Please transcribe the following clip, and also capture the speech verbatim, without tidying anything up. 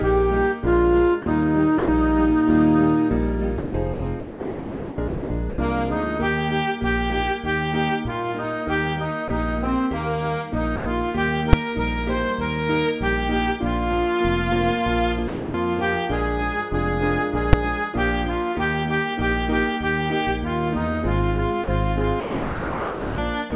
(no speech)